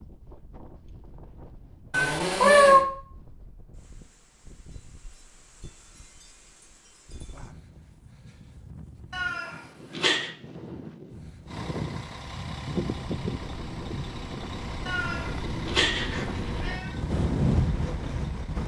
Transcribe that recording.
(no speech)